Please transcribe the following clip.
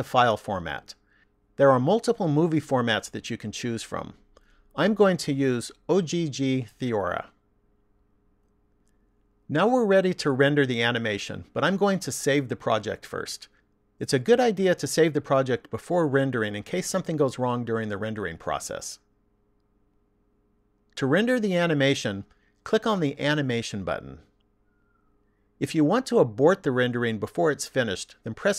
the file format. There are multiple movie formats that you can choose from. I'm going to use OGG Theora. Now we're ready to render the animation, but I'm going to save the project first. It's a good idea to save the project before rendering in case something goes wrong during the rendering process. To render the animation, click on the Animation button. If you want to abort the rendering before it's finished, then press